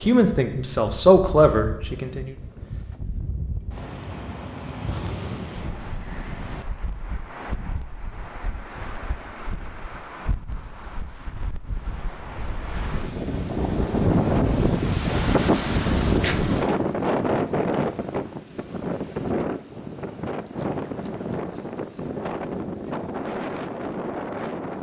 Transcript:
Humans think themselves so clever, she continued.